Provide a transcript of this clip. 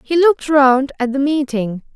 He looked round at the meeting.